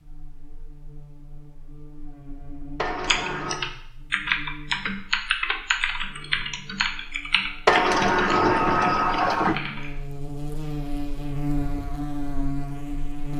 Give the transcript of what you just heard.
(no speech)